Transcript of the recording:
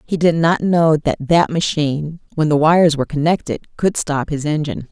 He did not know that that machine, when the wires were connected, could stop his engine.